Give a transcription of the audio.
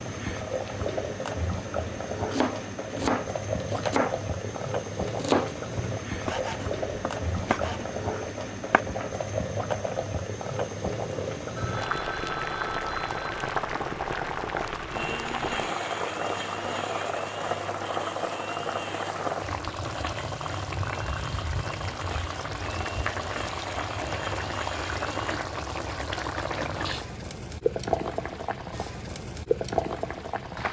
(no speech)